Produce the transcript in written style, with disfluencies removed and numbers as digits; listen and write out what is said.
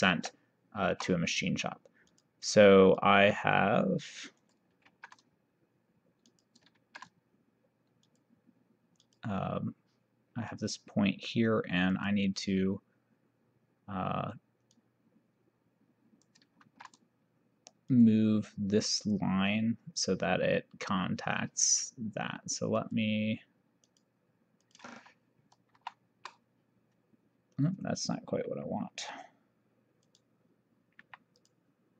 sent to a machine shop. So I have this point here, and I need to move this line so that it contacts that. So let me, that's not quite what I want.